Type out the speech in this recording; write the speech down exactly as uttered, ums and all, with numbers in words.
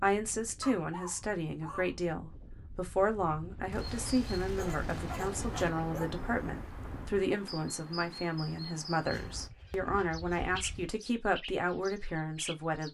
I insist, too, on his studying a great deal. Before long, I hope to see him a member of the Council General of the Department, through the influence of my family and his mother's. Your Honor, when I ask you to keep up the outward appearance of wedded